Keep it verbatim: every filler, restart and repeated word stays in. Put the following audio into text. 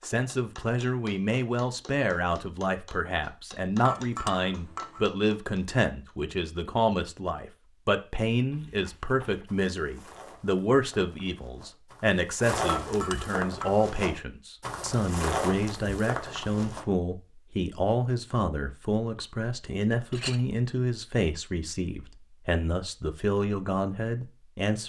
Sense of pleasure we may well spare out of life perhaps, and not repine, but live content, which is the calmest life. But pain is perfect misery, the worst of evils, and excessive overturns all patience. Sun with rays direct shone full, he all his father full expressed ineffably into his face received, and thus the filial Godhead answered